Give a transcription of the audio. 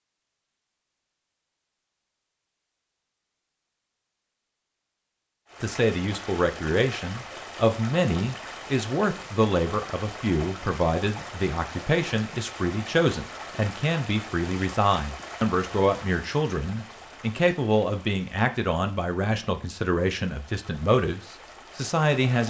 To say the useful recreation of many is worth the labor of a few, provided the occupation is freely chosen and can be freely resigned. Members grow up mere children, incapable of being acted on by rational consideration of distant motives. Society has